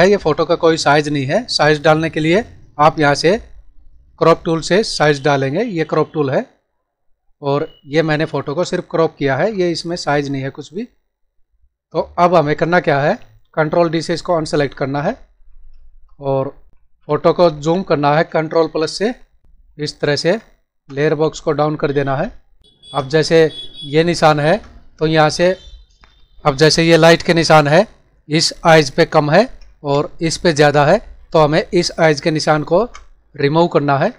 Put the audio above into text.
ये फ़ोटो का कोई साइज़ नहीं है। साइज़ डालने के लिए आप यहाँ से क्रॉप टूल से साइज़ डालेंगे। ये क्रॉप टूल है और ये मैंने फ़ोटो को सिर्फ क्रॉप किया है, ये इसमें साइज़ नहीं है कुछ भी। तो अब हमें करना क्या है, कंट्रोल डी से इसको अनसेलेक्ट करना है और फ़ोटो को जूम करना है कंट्रोल प्लस से। इस तरह से लेयर बॉक्स को डाउन कर देना है। अब जैसे ये निशान है तो यहाँ से, अब जैसे ये लाइट के निशान है, इस आइज़ पे कम है और इस पे ज़्यादा है, तो हमें इस आइज़ के निशान को रिमूव करना है।